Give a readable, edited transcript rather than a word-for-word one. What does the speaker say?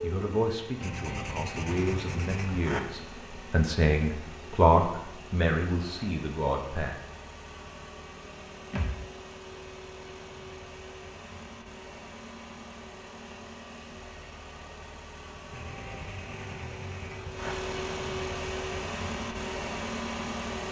he heard a voice speaking to him across the waves of many years, and saying, "Clark, Mary will see the broad path."